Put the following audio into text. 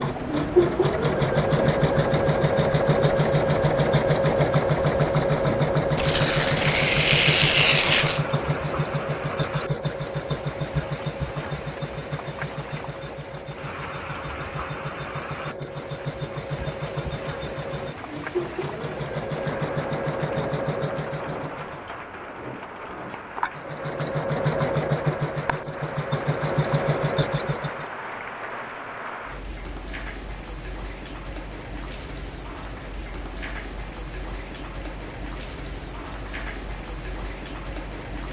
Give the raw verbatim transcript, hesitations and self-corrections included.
(no speech)